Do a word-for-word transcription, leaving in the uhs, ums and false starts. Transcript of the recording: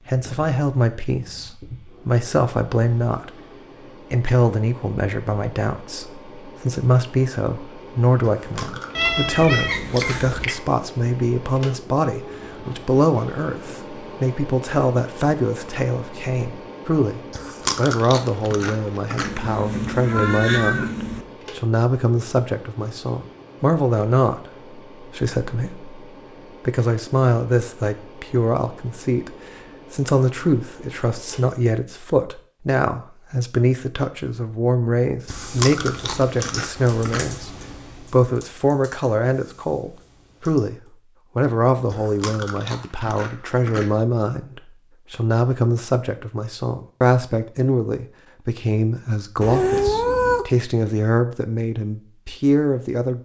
Hence if I held my peace, myself I blamed not, impelled in equal measure by my doubts, since it must be so, nor do I command. But tell me what the dusky spots may be upon this body, which below on earth make people tell that fabulous tale of Cain. Truly, whatever of the holy realm I have power and treasure in my mind, shall now become the subject of my song. Marvel thou not, she said to me, because I smile at this thy puerile conceit, since on the truth it trusts not yet its foot. Now, as beneath the touches of warm rays, naked the subject of the snow remains, both of its former colour and its cold. Truly, whatever of the holy realm I have the power to treasure in my mind, shall now become the subject of my song. Her aspect inwardly became as Glaucus, tasting of the herb that made him peer of the other